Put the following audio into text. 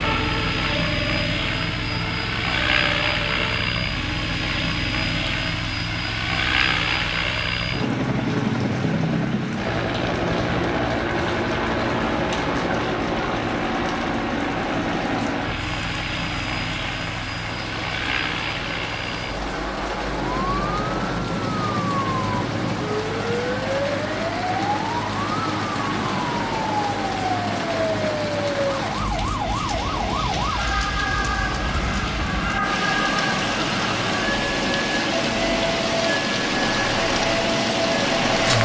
(no speech)